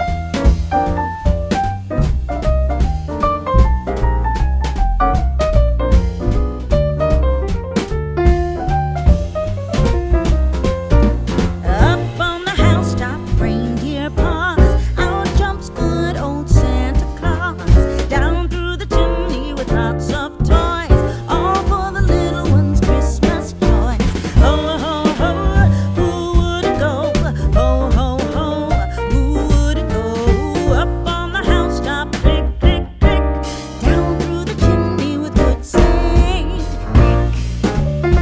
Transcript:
(no speech)